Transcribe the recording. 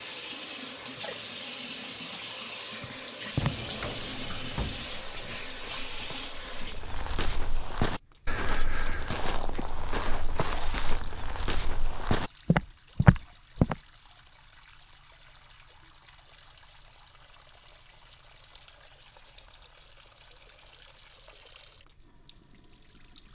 (no speech)